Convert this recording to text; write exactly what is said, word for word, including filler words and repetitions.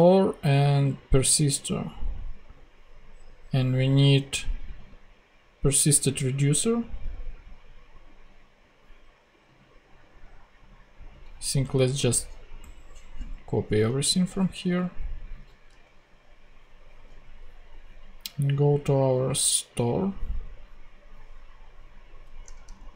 four and persistor, and we need persisted reducer. I think let's just copy everything from here and go to our store.